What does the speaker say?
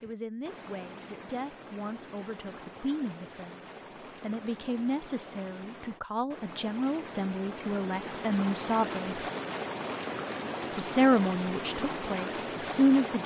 It was in this way that death once overtook the Queen of the Fens, and it became necessary to call a general assembly to elect a new sovereign. The ceremony which took place as soon as the